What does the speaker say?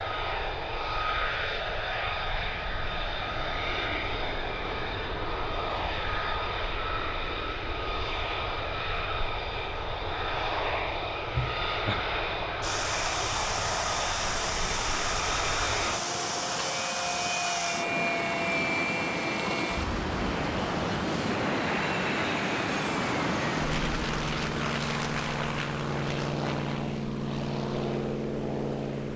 (no speech)